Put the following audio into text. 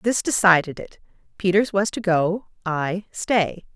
This decided it. Peters was to go, I stay.